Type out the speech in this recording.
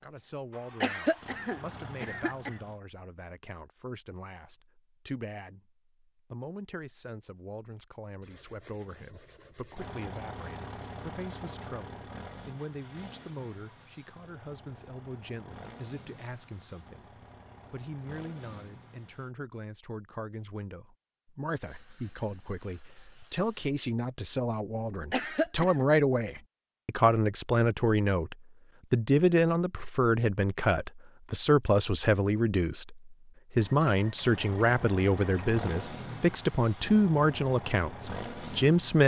Gotta sell Walter out. Must have made $1,000 out of that account, first and last. Too bad. A momentary sense of Waldron's calamity swept over him, but quickly evaporated. Her face was troubled, and when they reached the motor, she caught her husband's elbow gently, as if to ask him something. But he merely nodded and turned her glance toward Cargan's window. "Martha," he called quickly, "tell Casey not to sell out Waldron. Tell him right away." He caught an explanatory note. The dividend on the preferred had been cut. The surplus was heavily reduced. His mind, searching rapidly over their business, fixed upon two marginal accounts. Jim Smith